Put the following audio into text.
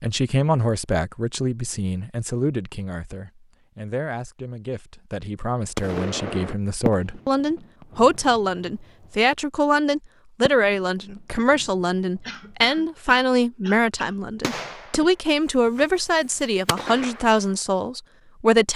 And she came on horseback, richly beseen, and saluted King Arthur, and there asked him a gift that he promised her when she gave him the sword. London, Hotel London, Theatrical London, Literary London, Commercial London, and, finally, Maritime London, till we came to a riverside city of 100,000 souls, where the